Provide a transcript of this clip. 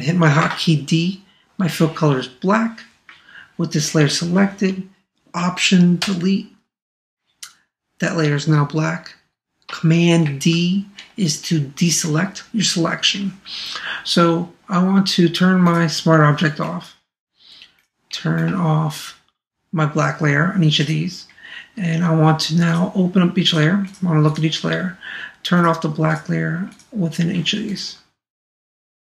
Hit my hotkey D. My fill color is black. With this layer selected, Option delete. That layer is now black. Command D is to deselect your selection. So I want to turn my smart object off. Turn off my black layer on each of these. And I want to now open up each layer. I want to look at each layer. Turn off the black layer within each of these.